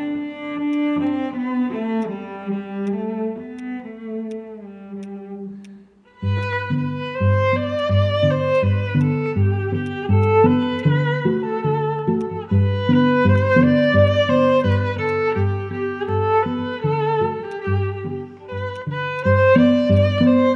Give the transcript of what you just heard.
(no speech)